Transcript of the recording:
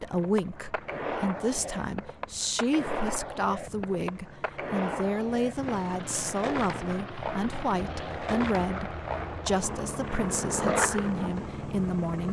a wink, and this time she whisked off the wig, and there lay the lad so lovely and white and red, just as the princess had seen him in the morning